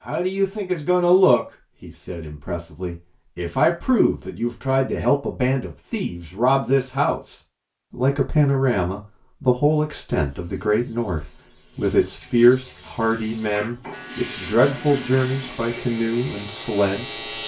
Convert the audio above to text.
"How do you think it's going to look," he said impressively, "if I prove that you've tried to help a band of thieves rob this house?" Like a panorama, the whole extent of the Great North, with its fierce, hardy men, its dreadful journeys by canoe and sled